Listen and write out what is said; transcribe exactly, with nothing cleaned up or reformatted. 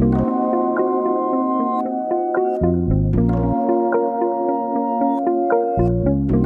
(no speech)